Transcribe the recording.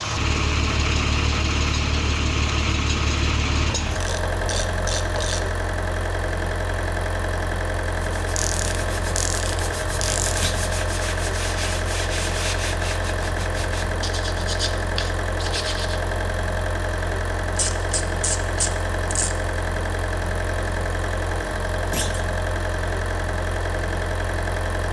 (no speech)